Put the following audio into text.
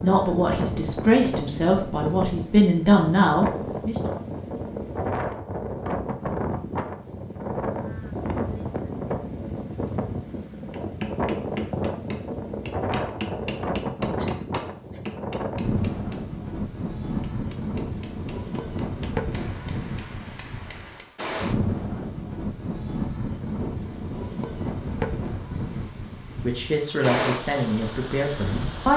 Not but what he's disgraced himself by what he's been and done now, Mr. Which history are you saying you're prepared for him?